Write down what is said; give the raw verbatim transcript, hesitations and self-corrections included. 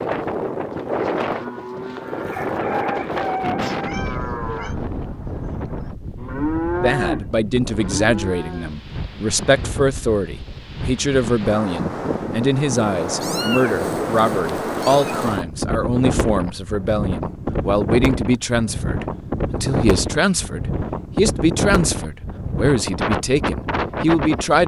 Bad by dint of exaggerating them, respect for authority, hatred of rebellion, and in his eyes, murder, robbery, all crimes are only forms of rebellion, while waiting to be transferred. Until he is transferred, he is to be transferred. Where is he to be taken? He will be tried